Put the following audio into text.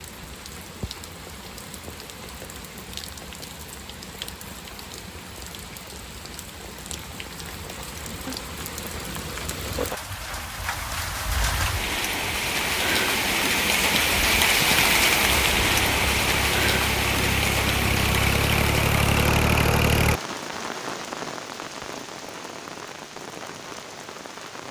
(no speech)